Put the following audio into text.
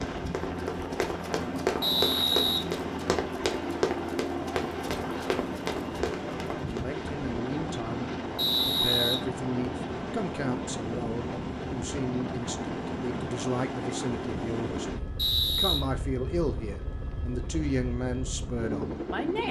Come, I feel ill here, and the two young men spurred on. My name